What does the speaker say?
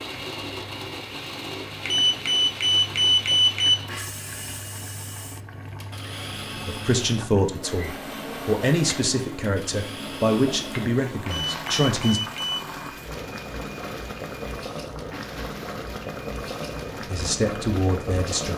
of Christian thought at all, or any specific character by which it could be recognised. Try to is a step toward their destruction.